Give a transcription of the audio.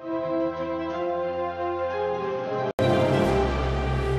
(no speech)